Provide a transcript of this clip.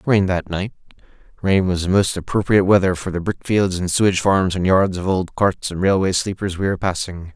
Rain that night. Rain was the most appropriate weather for the brick fields and sewage farms and yards of old carts and railway sleepers we were passing.